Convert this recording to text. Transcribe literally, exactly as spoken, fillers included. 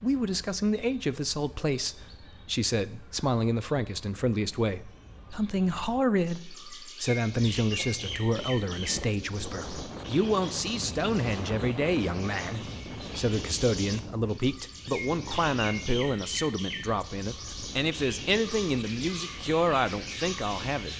"We were discussing the age of this old place," she said, smiling in the frankest and friendliest way. "Something horrid," said Anthony's younger sister to her elder in a stage whisper. "You won't see Stonehenge every day, young man," said the custodian, a little piqued. "But one quinine pill and a soda mint drop in it. And if there's anything in the music cure, I don't think I'll have it